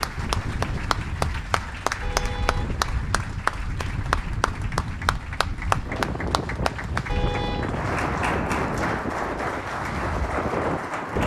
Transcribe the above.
(no speech)